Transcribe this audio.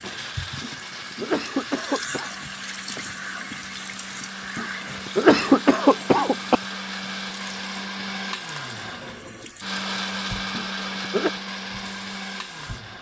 (no speech)